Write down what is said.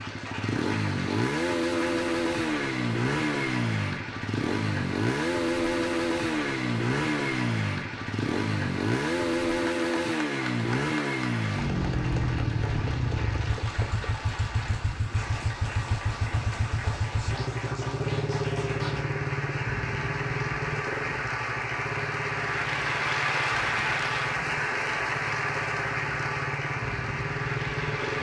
(no speech)